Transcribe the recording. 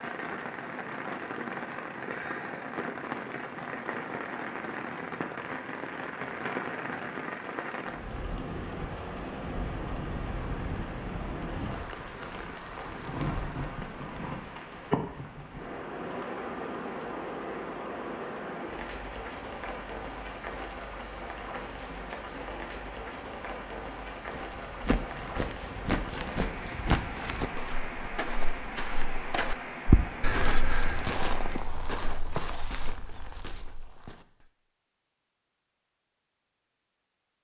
(no speech)